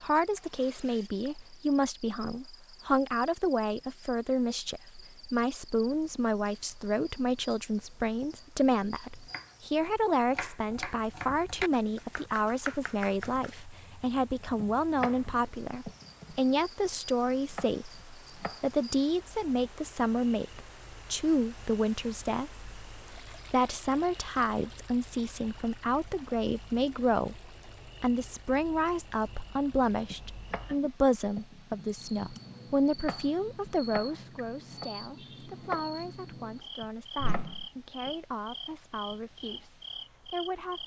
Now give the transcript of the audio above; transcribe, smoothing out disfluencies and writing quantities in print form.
Hard as the case may be, you must be hung out of the way of further mischief. My spoons, my wife's throat, my children's brains, demand that." Here had Alaric spent by far too many of the hours of his married life, and had become well known and popular. And yet the story saith that the deeds that make the summer make to the winter's death, that summer tides unceasing from out the grave may grow, and the spring rise up unblemished in the bosom of the snow. When the perfume of the rose grows stale, the flower is at once thrown aside, and carried off as foul refuse. There would have